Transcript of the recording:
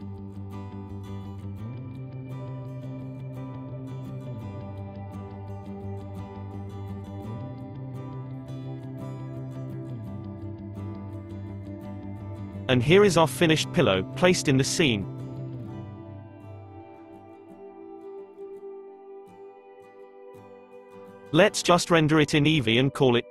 And here is our finished pillow, placed in the scene. Let's just render it in Eevee and call it